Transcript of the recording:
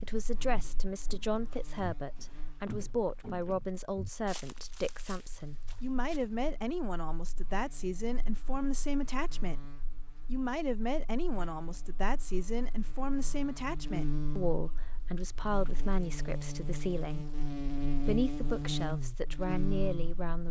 It was addressed to Mr. John Fitzherbert and was bought by Robin's old servant, Dick Sampson. You might have met anyone almost at that season and formed the same attachment. Wall and was piled with manuscripts to the ceiling. Beneath the bookshelves that ran nearly round the